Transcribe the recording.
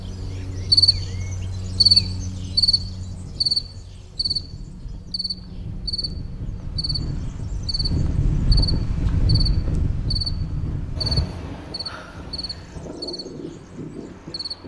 (no speech)